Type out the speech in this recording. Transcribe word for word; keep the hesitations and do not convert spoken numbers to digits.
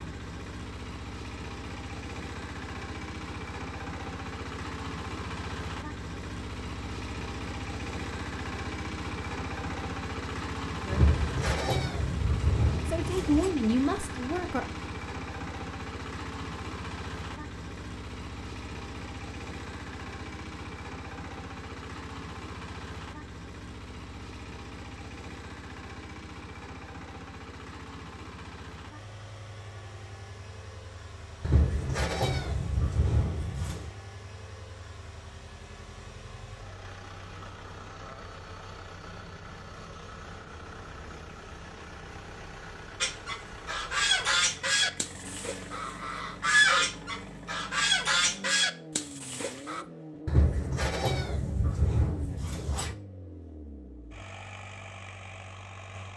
So take warning, you must work on...